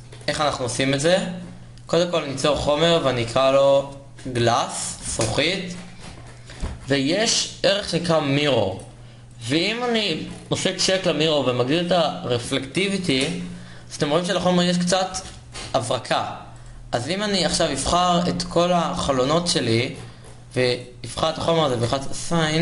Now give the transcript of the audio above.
איך אנחנו עושים את זה? קודם כל ניצור חומר ואני אקרא לו גלאס, זכוכית, ויש ערך שנקרא מירור. ואם אני עושה צ'ק למירור ומגדיל את הרפלקטיביטי, אז אתם רואים שלחומר יש קצת הברקה. אז אם אני עכשיו אבחר את כל החלונות שלי ואבחר את החומר הזה ואחת סיין,